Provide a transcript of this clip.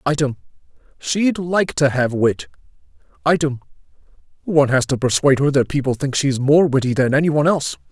Item. She'd like to have wit. Item. One has to persuade her that people think she's more witty than anyone else.